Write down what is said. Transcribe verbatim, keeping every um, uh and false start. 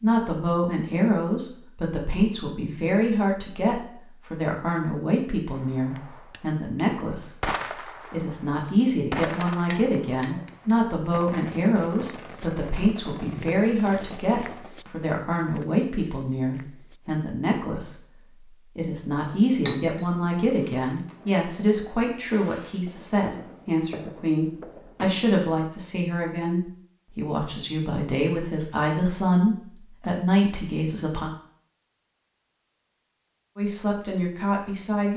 "Not the bow and arrows, but the paints will be very hard to get, for there are no white people near. And the necklace it is not easy to get one like it again." "Not the bow and arrows, but the paints will be very hard to get, for there are no white people near. And the necklace it is not easy to get one like it again." "Yes, it is quite true what Kee'see said," answered the Queen. "I should have liked to see her again." "He watches you by day with his eye the sun; at night he gazes upon you." "Always slept in your cot beside you?"